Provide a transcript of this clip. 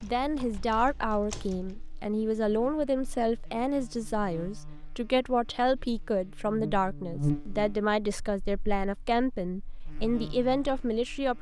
Then his dark hour came, and he was alone with himself and his desires to get what help he could from the darkness, that they might discuss their plan of campaign in the event of military